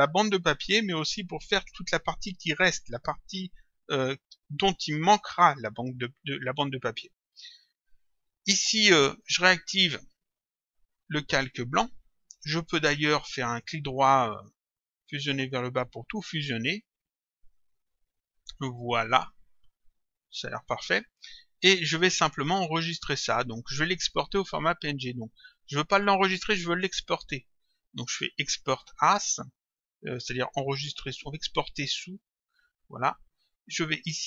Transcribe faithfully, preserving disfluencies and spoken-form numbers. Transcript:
la bande de papier, mais aussi pour faire toute la partie qui reste, la partie euh, dont il manquera la, banque de, de, la bande de papier. Ici, euh, je réactive le calque blanc. Je peux d'ailleurs faire un clic droit, euh, fusionner vers le bas pour tout fusionner. Voilà, ça a l'air parfait. Et je vais simplement enregistrer ça. Donc je vais l'exporter au format P N G. Donc je veux pas l'enregistrer, je veux l'exporter. Donc je fais export as, euh, c'est-à-dire enregistrer sous, exporter sous. Voilà. Je vais ici